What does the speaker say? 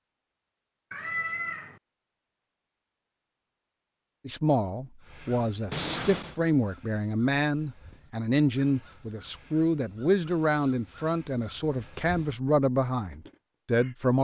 Small was a stiff framework bearing a man and an engine with a screw that whizzed around in front and a sort of canvas rudder behind. Said from